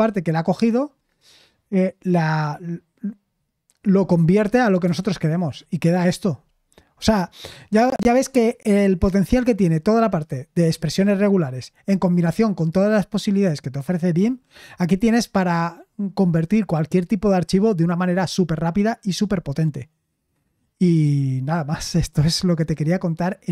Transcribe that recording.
parte que le ha cogido, lo convierte a lo que nosotros queremos y queda esto. O sea, ya ves que el potencial que tiene toda la parte de expresiones regulares en combinación con todas las posibilidades que te ofrece BIM, aquí tienes para convertir cualquier tipo de archivo de una manera súper rápida y súper potente. Y nada más, esto es lo que te quería contar.